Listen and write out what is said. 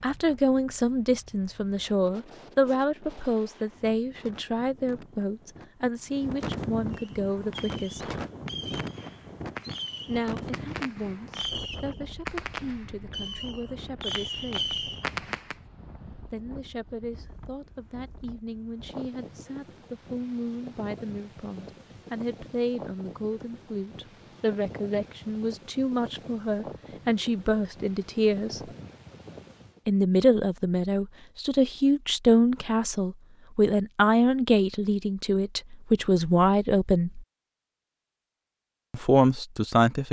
After going some distance from the shore, the rabbit proposed that they should try their boats and see which one could go the quickest. Now it happened once that the shepherd came to the country where the shepherdess lived. Then the shepherdess thought of that evening when she had sat the full moon by the mill pond, and had played on the golden flute. The recollection was too much for her, and she burst into tears. In the middle of the meadow stood a huge stone castle, with an iron gate leading to it, which was wide open. Conforms to scientific